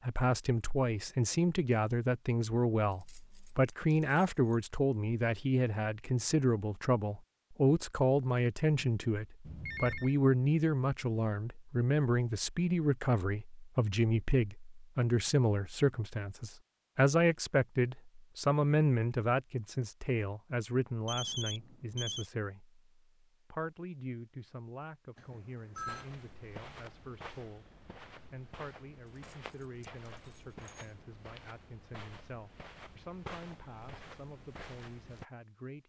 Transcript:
I passed him twice and seemed to gather that things were well. But Crean afterwards told me that he had had considerable trouble. Oates called my attention to it, but we were neither much alarmed, remembering the speedy recovery of Jimmy Pigg under similar circumstances. As I expected, some amendment of Atkinson's tale as written last night is necessary, partly due to some lack of coherency in the tale as first told, and partly a reconsideration of the circumstances by Atkinson himself. For some time past, some of the ponies have had great